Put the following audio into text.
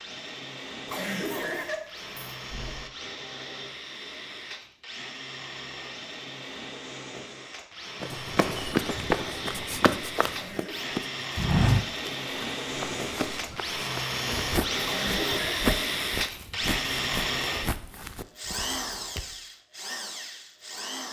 (no speech)